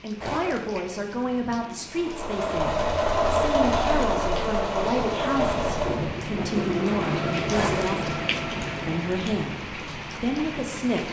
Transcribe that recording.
and choir boys are going about the streets, they say, singing carols in front of the lighted houses, continued Nora enthusiastically. Then her hand. Then with a sniff,